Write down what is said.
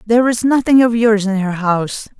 There is nothing of yours in her house,